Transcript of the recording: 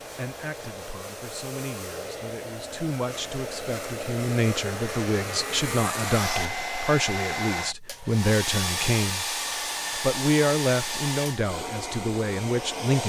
and acted upon for so many years that it was too much to expect of human nature that the Whigs should not adopt it, partially at least, when their turn came. But we are left in no doubt as to the way in which Lincoln